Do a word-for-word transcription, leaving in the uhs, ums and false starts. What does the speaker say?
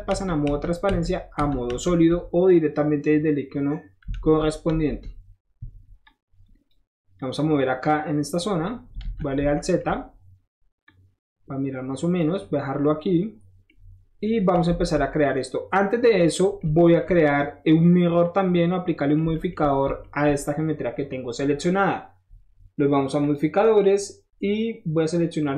pasan a modo transparencia, a modo sólido o directamente desde el icono correspondiente. Vamos a mover acá en esta zona, vale, al Z, para mirar más o menos, dejarlo aquí y vamos a empezar a crear esto. Antes de eso voy a crear un mirror también o aplicarle un modificador a esta geometría que tengo seleccionada. Nos vamos a modificadores y voy a seleccionar